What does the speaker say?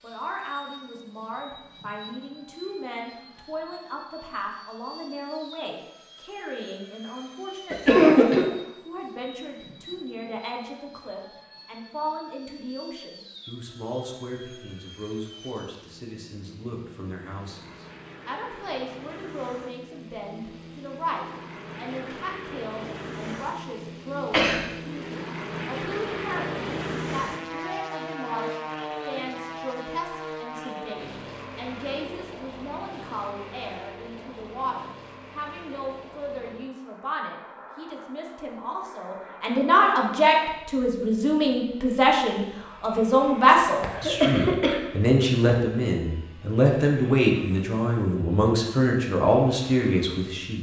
But our outing was marred by meeting two men toiling up the path along a narrow way, carrying an unfortunate passenger who had ventured too near the edge of the cliff and fallen into the ocean. Through small square panes of rose quartz, the citizens looked from their houses. At a place where the road makes a bend to the right, and the cattails and rushes grow profusely, a blue heron sat clear of the marsh, stands grotesque and sedate, and gazes with melancholy air into the water. Having no further use for Bonnet, he dismissed him also, and did not object to his resuming possession of his own vessel. That's true. And then she let them in, and left them to wait in the drawing room amongst furniture all mysterious with sheets.